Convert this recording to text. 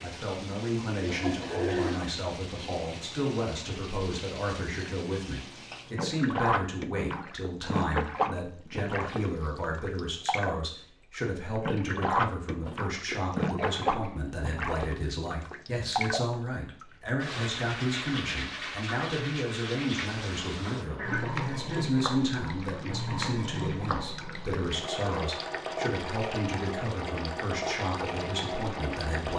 I felt no inclination to hold by myself at the hall, still less to propose that Arthur should go with me. It seemed better to wait till time, that gentle healer of our bitterest sorrows, should have helped him to recover from the first shock of the disappointment that had blighted his life. Yes, it's all right. Eric has got his commission, and now that he has arranged matters with Muriel, he has business in town that must be seen to at once. Bitterest sorrows should have helped him to recover from the first shock of the disappointment that had blighted